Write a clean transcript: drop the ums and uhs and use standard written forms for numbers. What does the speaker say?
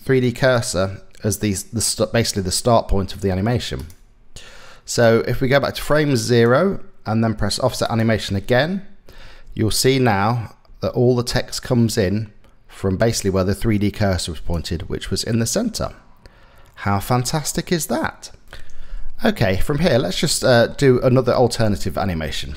3D cursor as basically the start point of the animation. So if we go back to frame 0 and then press offset animation again, you'll see now that all the text comes in from basically where the 3D cursor was pointed, which was in the center. How fantastic is that? Okay, from here let's just do another alternative animation.